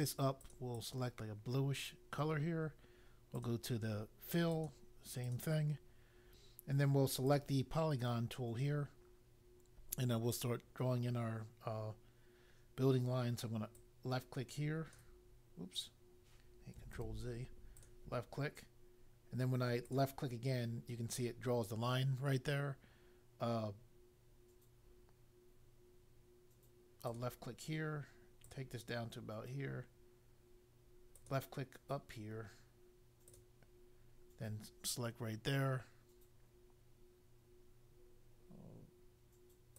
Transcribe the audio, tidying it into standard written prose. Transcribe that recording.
this up, we'll select like a bluish color here. We'll go to the fill, same thing, and then we'll select the polygon tool here, and then we'll start drawing in our building lines. I'm going to left click here, oops, hit Control Z, left click, and then when I left click again, you can see it draws the line right there. I'll left click here, take this down to about here, left click up here, then select right there.